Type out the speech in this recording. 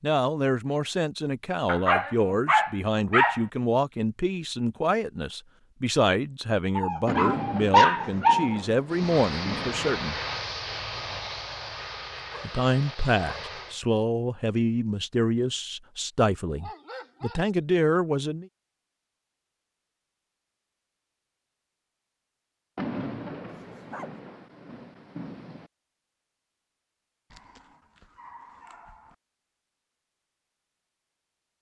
Now there's more sense in a cow like yours, behind which you can walk in peace and quietness, besides having your butter, milk, and cheese every morning for certain." The time passed, slow, heavy, mysterious, stifling. The Tankadere was a